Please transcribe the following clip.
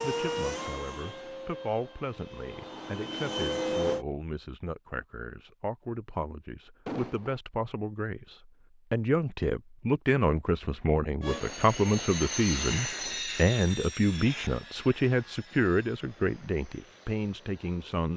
The Chipmunks, however, took all pleasantly, and accepted poor old Mrs. Nutcracker's awkward apologies with the best possible grace. And young Tip looked in on Christmas morning with the compliments of the season and a few beechnuts which he had secured as a great dainty. Painstaking son,